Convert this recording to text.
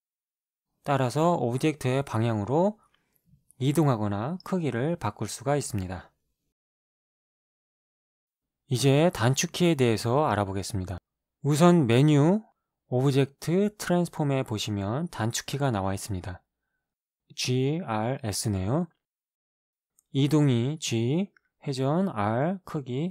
따라서 오브젝트의 방향으로 이동하거나 크기를 바꿀 수가 있습니다. 이제 단축키에 대해서 알아보겠습니다. 우선 메뉴 오브젝트 트랜스폼에 보시면 단축키가 나와 있습니다. GRS네요. 이동이 G, 회전 R, 크기